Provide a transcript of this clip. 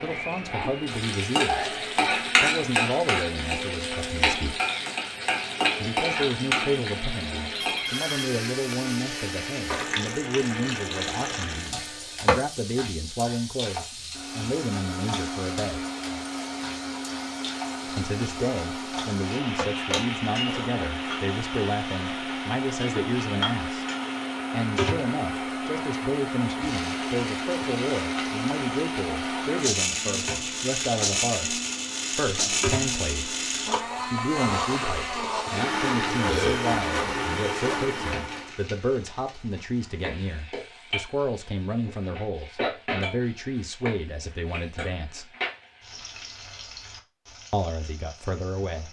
Little Franz could hardly believe his ears. That wasn't at all the way Arthur was puffing his feet. And because there was no cradle to put him in, the mother made a little warm nest of the hay, and the big wooden manger with oxen in it, and wrapped the baby in swaddling clothes, and laid him in the manger for a day. And to this day, when the wind sets the leaves nodding together, they whisper laughing, "Midas has the ears of an ass." And sure enough, just as Billy finished eating, there was a frightful roar, a mighty great roar, greater than the first, rushed out of the forest. First, Pan played. He blew on his reed pipe, and that thing seemed so loud and yet so coaxing that the birds hopped from the trees to get near. The squirrels came running from their holes, and the very trees swayed as if they wanted to dance. Smaller as he got further away.